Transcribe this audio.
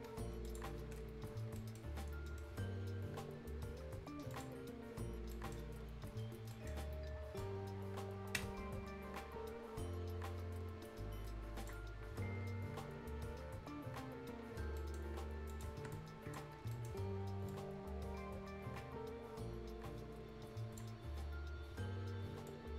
(no speech)